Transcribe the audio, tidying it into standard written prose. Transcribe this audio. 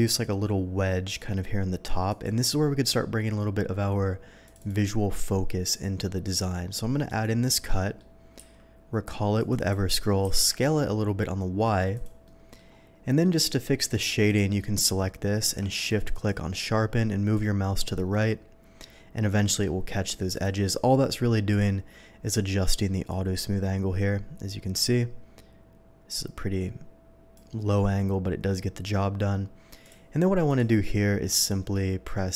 Use like a little wedge kind of here in the top, and this is where we could start bringing a little bit of our visual focus into the design. So I'm going to add in this cut, recall it with Everscroll, scale it a little bit on the Y, and then just to fix the shading you can select this and shift click on sharpen and move your mouse to the right, and eventually it will catch those edges. All that's really doing is adjusting the auto smooth angle here. As you can see, this is a pretty low angle, but it does get the job done. And then what I want to do here is simply press